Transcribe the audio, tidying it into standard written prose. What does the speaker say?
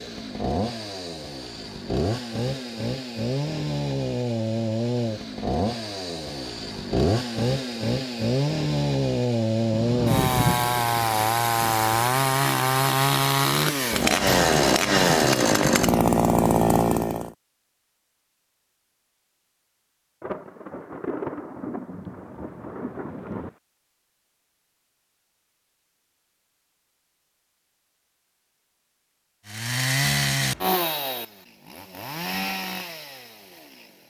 (no speech)